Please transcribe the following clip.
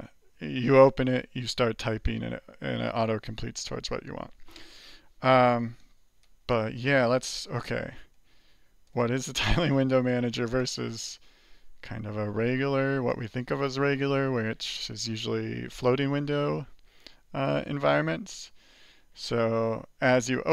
you open it, you start typing, and it auto completes towards what you want. But yeah, okay. What is the tiling window manager versus kind of a regular, what we think of as regular, which is usually floating window environments? So as you